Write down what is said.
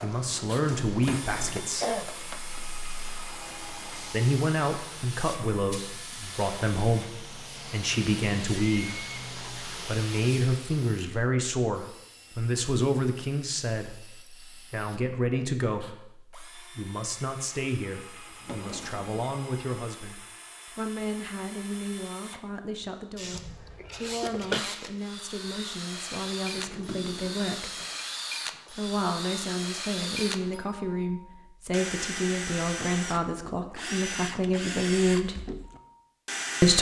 He must learn to weave baskets. Then he went out and cut willows and brought them home, and she began to weave. But it made her fingers very sore. When this was over, the king said, "Now get ready to go. You must not stay here. You must travel on with your husband." One man had, in the meanwhile, quietly shut the door. He wore a mask and now stood motionless while the others completed their work. For a while no sound was heard, even in the coffee room, save the ticking of the old grandfather's clock and the crackling of the burning wood.